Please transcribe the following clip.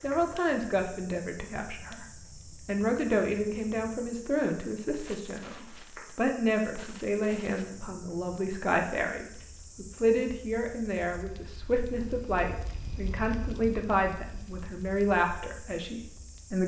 Several times Guth endeavored to capture her, and Ruggedo even came down from his throne to assist his general. But never could they lay hands upon the lovely Sky Fairy, who flitted here and there with the swiftness of light and constantly defied them with her merry laughter as she